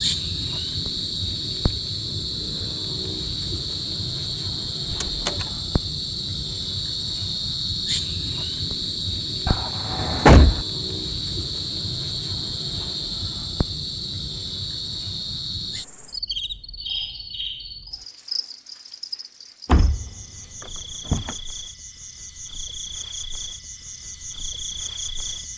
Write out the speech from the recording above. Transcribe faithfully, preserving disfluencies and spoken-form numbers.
(no speech)